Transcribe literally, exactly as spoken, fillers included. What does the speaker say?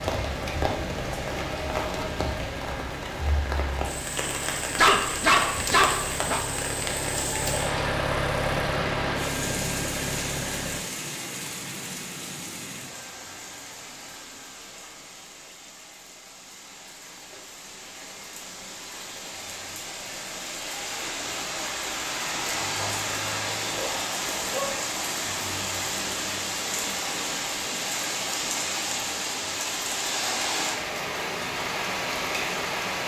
(no speech)